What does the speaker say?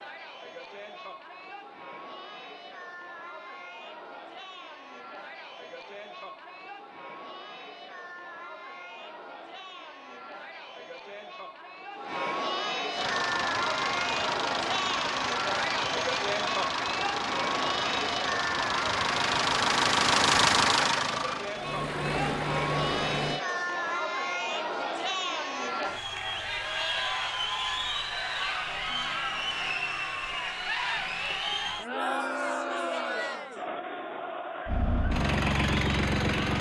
(no speech)